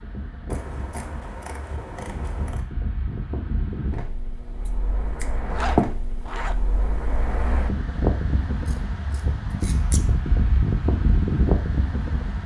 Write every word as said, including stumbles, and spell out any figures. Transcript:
(no speech)